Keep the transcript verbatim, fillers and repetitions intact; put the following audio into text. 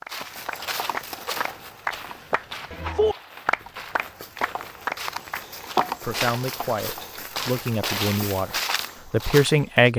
Profoundly quiet, looking at the gloomy water. The piercing agony